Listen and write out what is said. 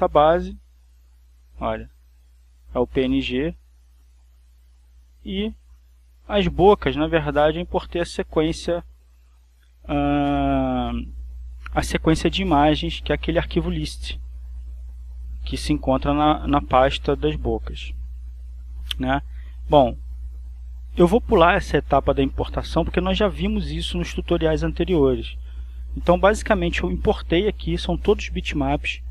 database, olha, é o PNG, e as bocas, na verdade, eu importei a sequência de imagens, que é aquele arquivo list, que se encontra na pasta das bocas, né? Bom, eu vou pular essa etapa da importação, porque nós já vimos isso nos tutoriais anteriores. Então, basicamente, eu importei aqui, são todos bitmaps